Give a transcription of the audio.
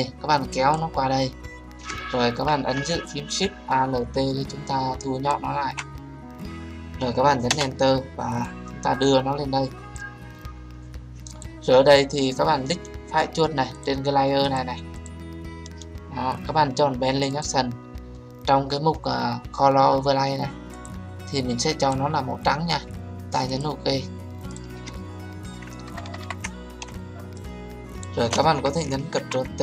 Các bạn kéo nó qua đây. Rồi các bạn ấn giữ phím Shift Alt để chúng ta thu nhỏ nó lại. Rồi các bạn nhấn Enter và chúng ta đưa nó lên đây. Rồi ở đây thì các bạn click phải chuột này trên cái layer này. Đó, các bạn chọn Blend Option. Trong cái mục Color Overlay này thì mình sẽ cho nó là màu trắng nha. Ta nhấn OK. Rồi các bạn có thể nhấn Ctrl T